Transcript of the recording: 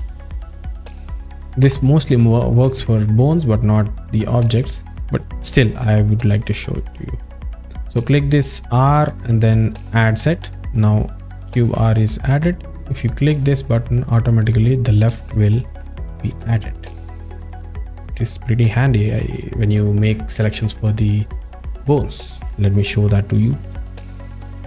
This mostly works for bones but not the objects, but still I would like to show it to you. So click this R and then add set. Now cube R is added. If you click this button, automatically the left will be added. It is pretty handy when you make selections for the bones. Let me show that to you.